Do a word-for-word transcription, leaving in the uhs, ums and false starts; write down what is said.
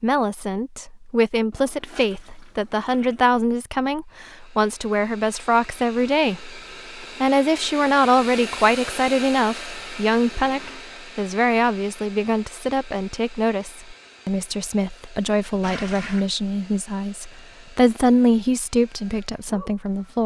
Millicent, with implicit faith that the hundred thousand is coming, wants to wear her best frocks every day. And as if she were not already quite excited enough, young Pennock has very obviously begun to sit up and take notice. Mister Smith, a joyful light of recognition in his eyes. Then suddenly he stooped and picked up something from the floor.